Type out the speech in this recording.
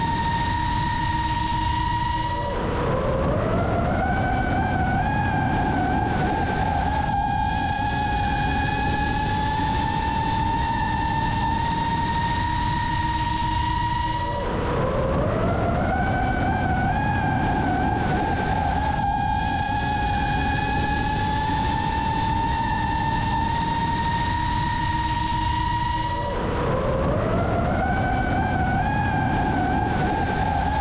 (no speech)